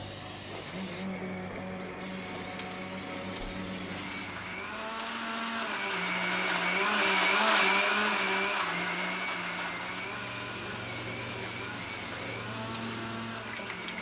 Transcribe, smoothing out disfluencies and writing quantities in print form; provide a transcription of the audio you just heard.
(no speech)